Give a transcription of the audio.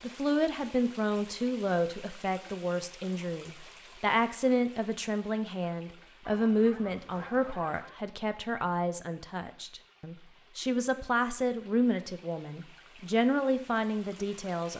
The fluid had been thrown too low to effect the worst injury. The accident of a trembling hand, of a movement on her part, had kept her eyes untouched. She was a placid, ruminative woman, generally finding the details